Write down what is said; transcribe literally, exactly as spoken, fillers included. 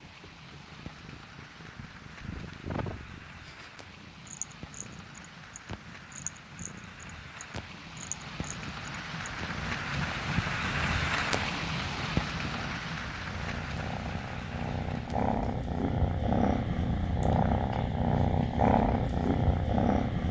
(no speech)